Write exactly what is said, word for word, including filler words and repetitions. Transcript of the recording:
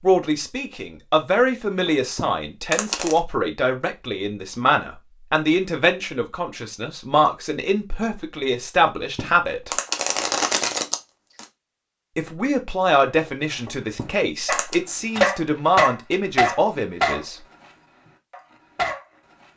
Broadly speaking, a very familiar sign tends to operate directly in this manner, and the intervention of consciousness marks an imperfectly established habit. If we apply our definition to this case, it seems to demand images of images.